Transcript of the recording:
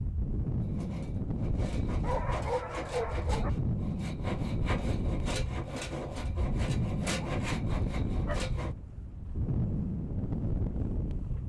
(no speech)